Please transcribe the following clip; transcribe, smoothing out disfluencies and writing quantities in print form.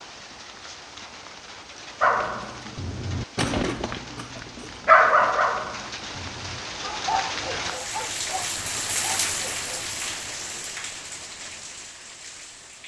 (no speech)